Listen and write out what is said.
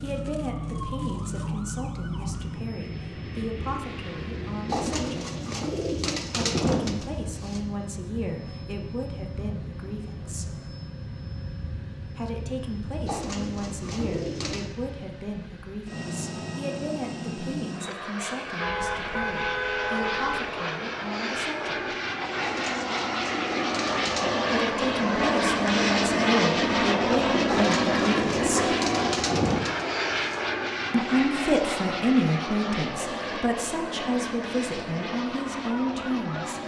He had been at the pains of consulting Mr. Perry, the apothecary, on the subject. Had it taken place only once a year, it would have been a grievance. Had it taken place only once a year, it would have been a grievance. He had been at the pains of consulting Mr. Perry, the apothecary, on the subject. Had it taken place only once a year, it would have been a grievance. Unfit for any acquaintance, but such as would visit him on his own terms.